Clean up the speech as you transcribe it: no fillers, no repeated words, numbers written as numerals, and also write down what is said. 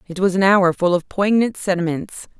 It was an hour full of poignant sentiments,